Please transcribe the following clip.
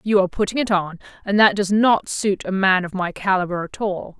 You are putting it on, and that does not suit a man of my caliber at all.